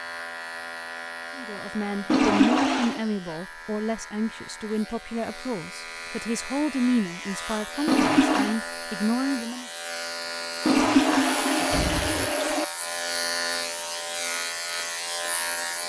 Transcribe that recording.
Of men who were more unamiable or less anxious to win popular applause, but his whole demeanour inspired confidence and, ignoring the